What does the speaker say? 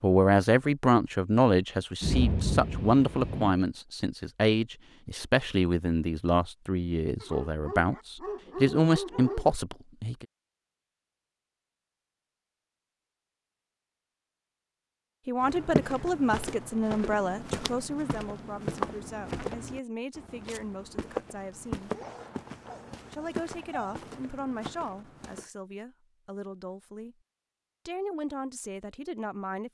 For whereas every branch of knowledge has received such wonderful acquirements since its age, especially within these last 3 years or thereabouts, it is almost impossible he could. He wanted but a couple of muskets and an umbrella to closer resemble Robinson Crusoe, as he is made to figure in most of the cuts I have seen. "Shall I go take it off and put on my shawl?" asked Sylvia, a little dolefully. Daniel went on to say that he did not mind if